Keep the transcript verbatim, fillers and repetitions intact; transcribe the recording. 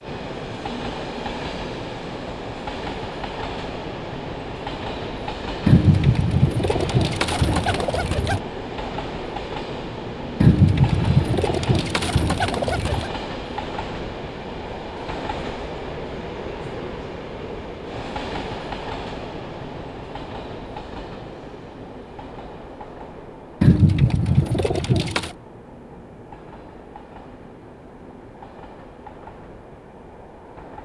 (no speech)